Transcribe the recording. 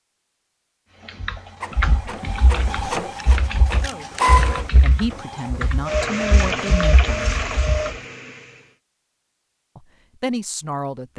And he pretended not to know what they meant by it. Then he snarled at them.